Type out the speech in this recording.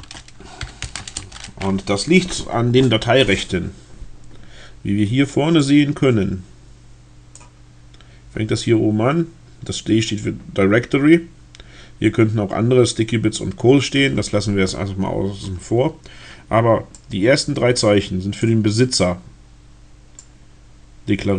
Und das liegt an den Dateirechten. Wie wir hier vorne sehen können, fängt das hier oben an. Das D steht für Directory. Hier könnten auch andere Sticky Bits und Col stehen. Das lassen wir jetzt einfach mal außen vor. Aber die ersten 3 Zeichen sind für den Besitzer deklariert.